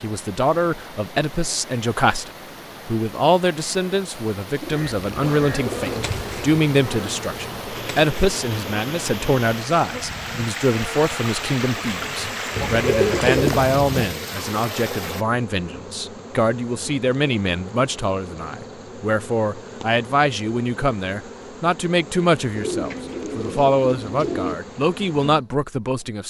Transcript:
She was the daughter of Oedipus and Jocasta, who with all their descendants were the victims of an unrelenting fate, dooming them to destruction. Oedipus, in his madness, had torn out his eyes, and was driven forth from his kingdom Thebes, dreaded and abandoned by all men as an object of divine vengeance. Guard, you will see there many men much taller than I. Wherefore, I advise you, when you come there, not to make too much of yourselves. For the followers of Utgard, Loki will not brook the boasting of